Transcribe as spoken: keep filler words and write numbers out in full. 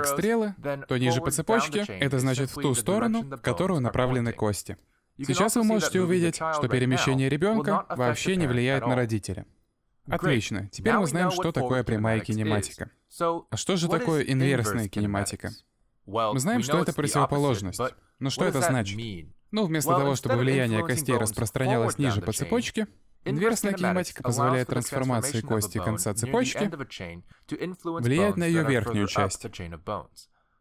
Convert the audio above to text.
стрелы, то ниже по цепочке это значит в ту сторону, в которую направлены кости. Сейчас вы можете увидеть, что перемещение ребенка вообще не влияет на родителя. Отлично, теперь мы знаем, что такое прямая кинематика. А что же такое инверсная кинематика? Мы знаем, что это противоположность. Но что это значит? Ну, вместо того, чтобы влияние костей распространялось ниже по цепочке, инверсная кинематика позволяет трансформации кости конца цепочки влиять на ее верхнюю часть.